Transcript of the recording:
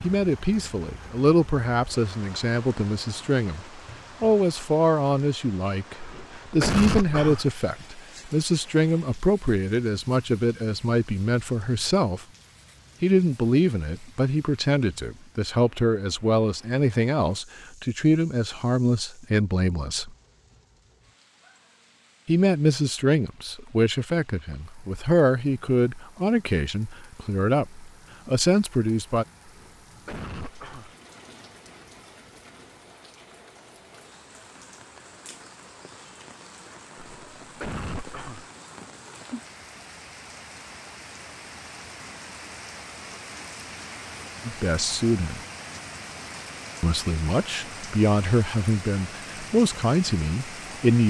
He met it peacefully, a little perhaps as an example to Mrs. Stringham. "Oh, as far on as you like." This even had its effect. Mrs. Stringham appropriated as much of it as might be meant for herself. He didn't believe in it, but he pretended to. This helped her, as well as anything else, to treat him as harmless and blameless. He met Mrs. Stringham's, which affected him. With her he could, on occasion, clear it up. A sense produced by best suit him. Mostly much beyond her having been most kind to me in New York.